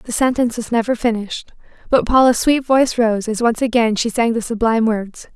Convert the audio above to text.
The sentence was never finished, but Paula's sweet voice rose as once again she sang the sublime words,